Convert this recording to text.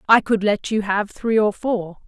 I could let you have 3 or 4.